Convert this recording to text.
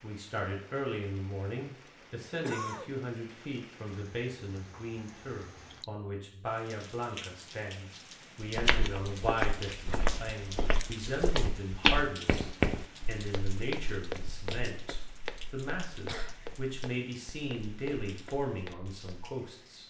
We started early in the morning, ascending a few hundred feet from the basin of green turf on which Bahia Blanca stands. We entered on a wide desert plain, resembled in hardness and in the nature of the cement the masses which may be seen daily forming on some coasts.